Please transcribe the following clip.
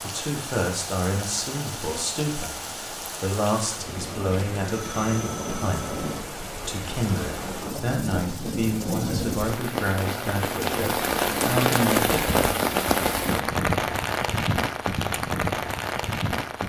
The two first are in a sleep or stupor. The last is blowing at a kind of pipe to kindle it. That night, being one has survived the crowd's bad weather, found